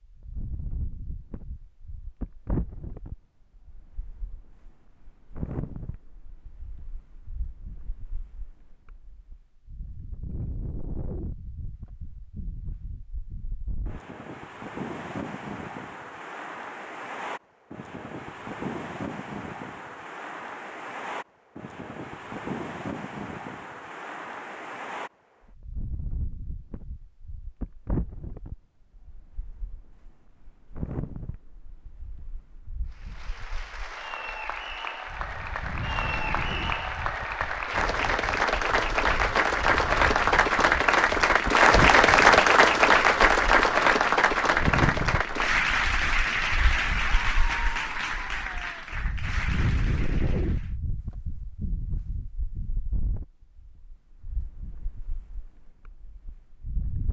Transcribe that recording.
(no speech)